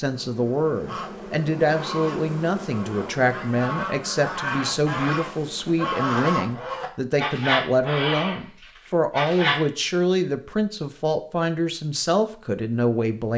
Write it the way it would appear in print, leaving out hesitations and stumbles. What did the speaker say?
sense of the word, and did absolutely nothing to attract men except to be so beautiful, sweet, and winning that they could not let her alone. For all of which surely the Prince of Fault-finders himself could in no way blame